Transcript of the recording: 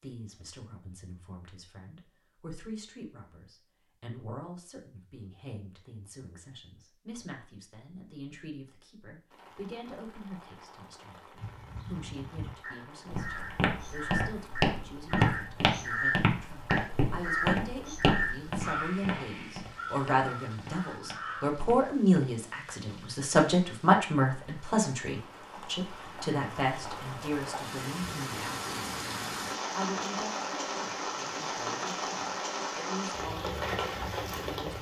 These, Mr. Robinson informed his friend, were 3 street robbers, and were all certain of being hanged the ensuing sessions. Miss Matthews then, at the entreaty of the keeper, began to open her case to Mr. Matthews, whom she admitted to be her solicitor, though she still declared that she was indifferent to the event of the trial. I was one day in company with several young ladies, or rather young devils, where poor Amelia's accident was the subject of much mirth and pleasantry, to that best and dearest of women whom the accident. I would endeavor at least all the